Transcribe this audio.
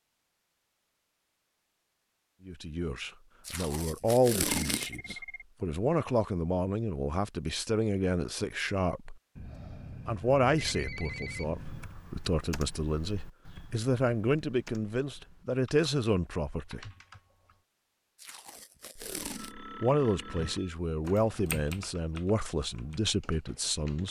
to use. Now we want all the cheese sheets. But it's 1 o'clock in the morning and we'll have to be stirring again at 6 sharp. And what I say, Portlethorpe, retorted Mr. Lindsay, is that I'm going to be convinced that it is his own property. One of those places where wealthy men send worthless and dissipated sons